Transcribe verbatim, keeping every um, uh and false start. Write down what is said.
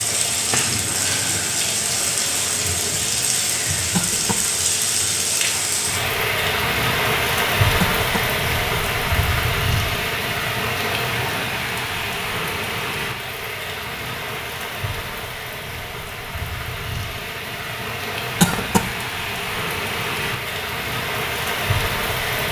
(no speech)